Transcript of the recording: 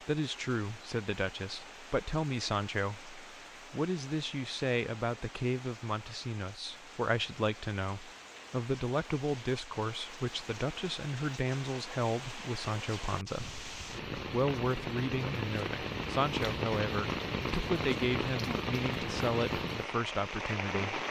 "That is true," said the Duchess. "But tell me, Sancho, what is this you say about the cave of Montesinos? For I should like to know." Of the delectable discourse which the Duchess and her damsels held with Sancho Panza. Well worth reading and noting. Sancho, however, took what they gave him, meaning to sell it at the first opportunity.